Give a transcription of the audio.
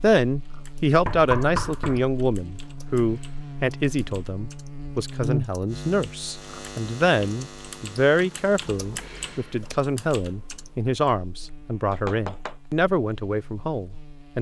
Then, he helped out a nice-looking young woman who, Aunt Izzy told them, was Cousin Helen's nurse, and then, very carefully, lifted Cousin Helen in his arms and brought her in. He never went away from home.